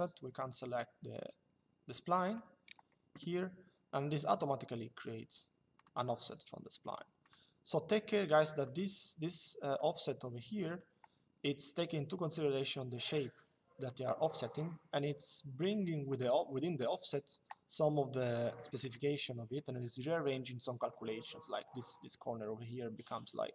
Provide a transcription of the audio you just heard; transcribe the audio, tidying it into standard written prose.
we can select the spline here, and this automatically creates an offset from the spline. So take care, guys, that this offset over here, it's taking into consideration the shape that they are offsetting, and it's bringing within the offset some of the specification of it, and it's rearranging some calculations, like this corner over here becomes like